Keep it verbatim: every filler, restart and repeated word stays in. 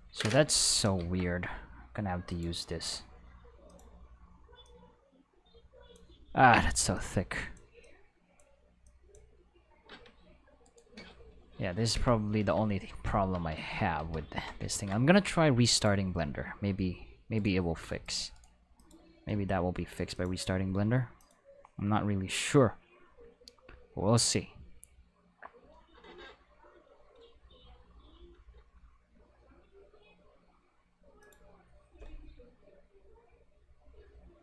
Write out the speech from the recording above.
So that's so weird. I'm gonna have to use this. Ah, that's so thick. Yeah, this is probably the only problem I have with this thing. I'm gonna try restarting Blender. Maybe, maybe it will fix. Maybe that will be fixed by restarting Blender. I'm not really sure. We'll see.